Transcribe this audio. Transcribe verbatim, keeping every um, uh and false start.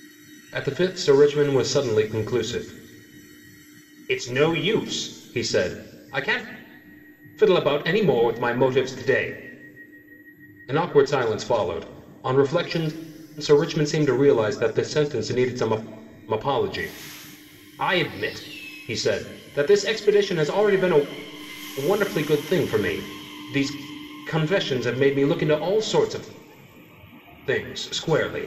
At the fifth, Sir Richmond was suddenly conclusive. "It's no use," he said. "I can't fiddle about any more with my motives today." An awkward silence followed. On reflection, Sir Richmond seemed to realize that this sentence needed some apology. "I admit," he said, "that this expedition has already been a wonderfully good thing for me. These confessions have made me look into all sorts of things squarely.